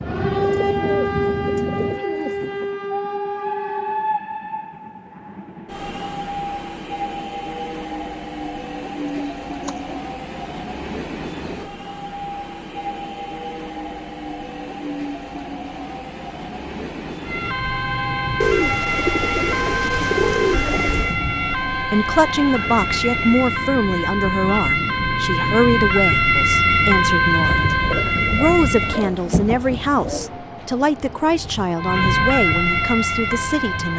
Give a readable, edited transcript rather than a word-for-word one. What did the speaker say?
And clutching the box yet more firmly under her arm, she hurried away, answered Nora. Rows of candles in every house, to light the Christ child on his way when he comes through the city tonight.